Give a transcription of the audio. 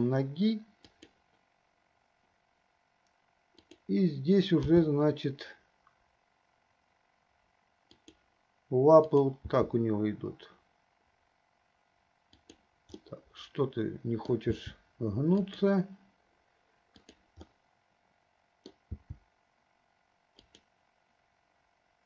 ноги. И здесь уже, значит, лапы вот так у него идут. Так, что ты не хочешь гнуться?